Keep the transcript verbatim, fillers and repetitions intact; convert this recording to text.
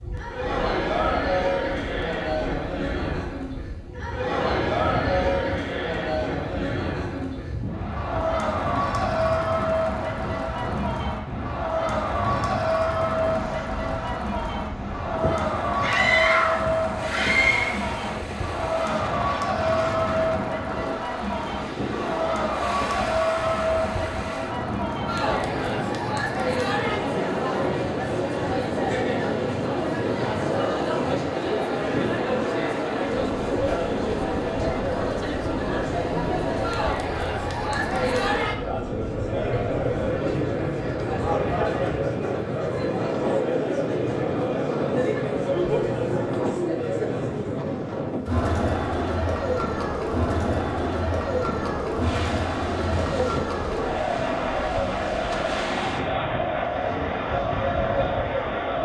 (no speech)